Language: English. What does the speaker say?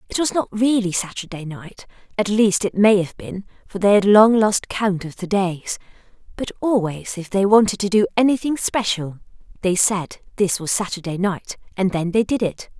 It was not really Saturday night, at least it may have been, for they had long lost count of the days. But always, if they wanted to do anything special, they said this was Saturday night, and then they did it.